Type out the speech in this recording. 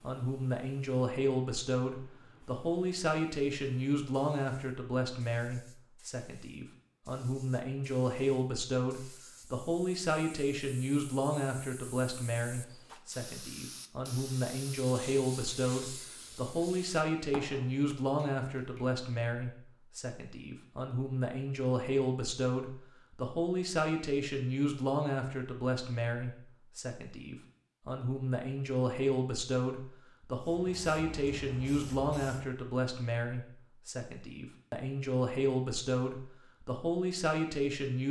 on whom the angel hail bestowed, the holy salutation used long after to blessed Mary, second Eve, on whom the angel hail bestowed, the holy salutation used long after to blessed Mary, second Eve, on whom the angel hail bestowed, the holy salutation used long after to blessed Mary, second Eve, on whom the angel hail bestowed, the holy salutation used long after to blessed Mary, second Eve, on whom the angel hail bestowed, the holy salutation used long after to blessed Mary, second Eve, the angel hail bestowed, the holy salutation used